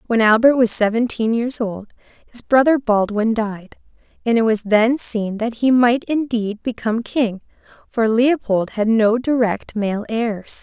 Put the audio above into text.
When Albert was 17 years old, his brother Baldwin died, and it was then seen that he might indeed become king, for Leopold had no direct male heirs.